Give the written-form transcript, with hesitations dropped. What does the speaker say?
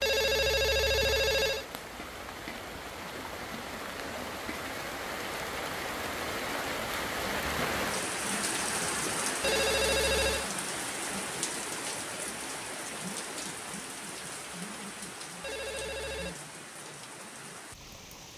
(no speech)